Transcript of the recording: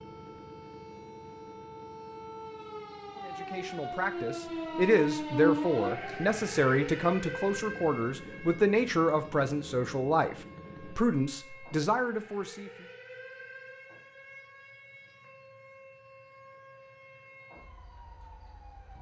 For educational practice, it is, therefore, necessary to come to closer quarters with the nature of present social life. Prudence, desire to foresee future